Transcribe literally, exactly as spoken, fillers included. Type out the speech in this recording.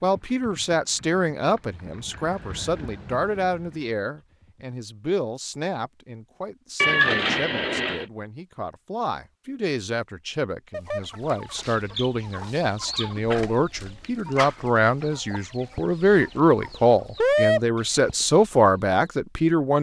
While Peter sat staring up at him, Scrapper suddenly darted out into the air, and his bill snapped in quite the same way Chebek's did when he caught a fly. A few days after Chebek and his wife started building their nest in the old orchard, Peter dropped around as usual for a very early call, and they were set so far back that Peter wondered